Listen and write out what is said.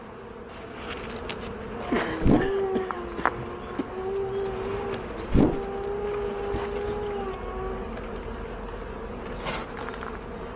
(no speech)